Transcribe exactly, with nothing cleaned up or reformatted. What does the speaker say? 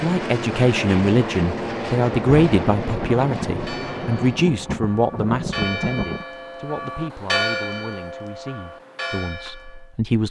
Like education and religion, they are degraded by popularity and reduced from what the master intended to what the people are able and willing to receive for once. And he was